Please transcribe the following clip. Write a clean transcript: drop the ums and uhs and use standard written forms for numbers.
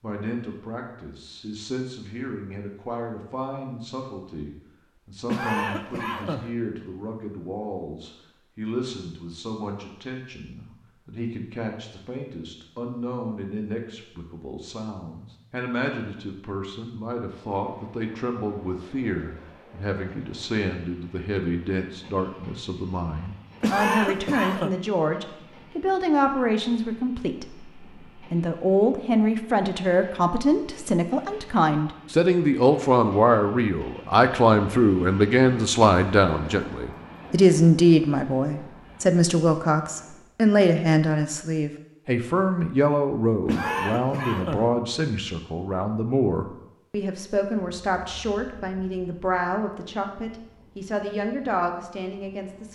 By dint of practice, his sense of hearing had acquired a fine subtlety, and sometimes putting his ear to the rugged walls, he listened with so much attention that he could catch the faintest, unknown, and inexplicable sounds. An imaginative person might have thought that they trembled with fear in having to descend into the heavy, dense darkness of the mine. On her return from the George, the building operations were complete, and the old Henry fronted her, competent, cynical, and kind. Setting the Ultron wire reel, I climbed through and began to slide down gently. "It is indeed, my boy," said Mr. Wilcox, and laid a hand on his sleeve. A firm yellow road wound in a broad semicircle round the moor. We have spoken were stopped short by meeting the brow of the chalk pit. He saw the younger dog standing against the